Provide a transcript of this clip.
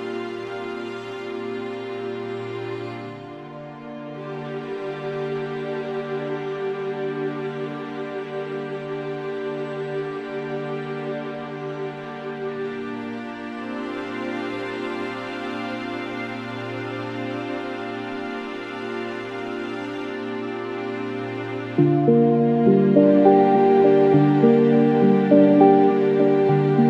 (no speech)